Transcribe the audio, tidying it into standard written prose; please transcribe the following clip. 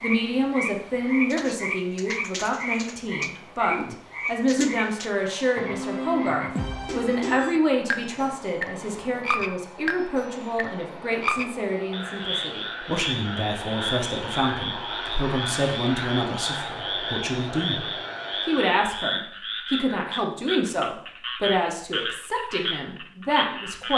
The medium was a thin, river-seeking youth of about 19, but, as Mr. Dempster assured Mr. Hogarth, was in every way to be trusted, as his character was irreproachable and of great sincerity and simplicity. Watching him, therefore, first at the fountain, the pilgrims said one to another softly, "What shall we do?" He would ask her. He could not help doing so, but as to accepting him, that was quite